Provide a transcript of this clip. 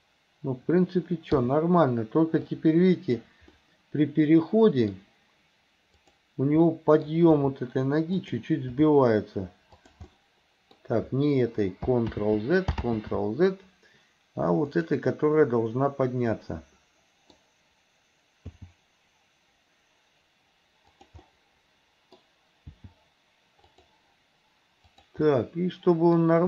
Ну, в принципе, что, нормально. Только теперь, видите, при переходе у него подъем вот этой ноги чуть-чуть сбивается. Так, не этой Ctrl-Z, а вот этой, которая должна подняться. Так, и чтобы он нормально